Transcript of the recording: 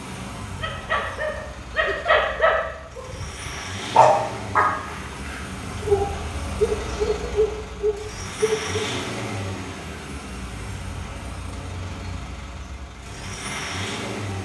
(no speech)